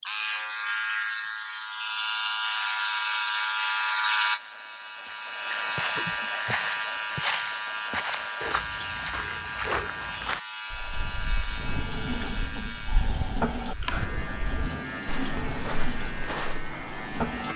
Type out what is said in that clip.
(no speech)